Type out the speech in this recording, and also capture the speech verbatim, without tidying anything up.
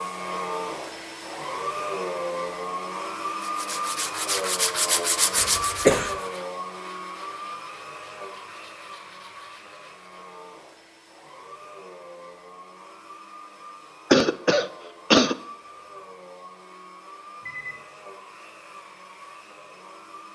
(no speech)